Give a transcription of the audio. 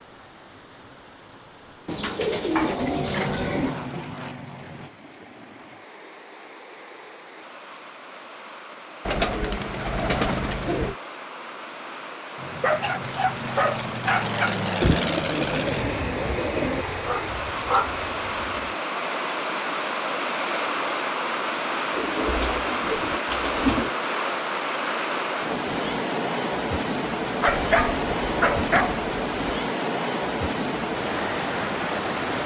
(no speech)